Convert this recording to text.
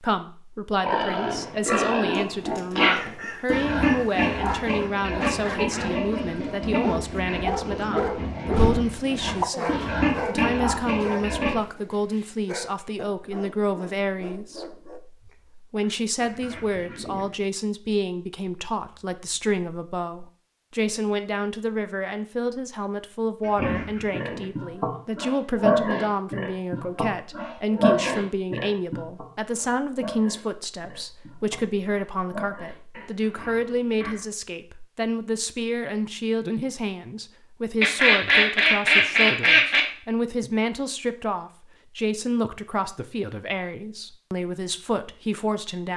"Come," replied the prince, as his only answer to the remark, hurrying him away and turning round with so hasty a movement that he almost ran against Madame. "The golden fleece," she said. "The time has come when you must pluck the golden fleece off the oak in the grove of Ares." When she said these words, all Jason's being became taut like the string of a bow. Jason went down to the river and filled his helmet full of water and drank deeply. The jewel prevented Madame from being a coquette, and Guiche from being amiable. At the sound of the king's footsteps, which could be heard upon the carpet, the duke hurriedly made his escape. Then with the spear and shield in his hands, with his sword girt across his shoulders, and with his mantle stripped off, Jason looked across the field of Ares. With his foot he forced him down.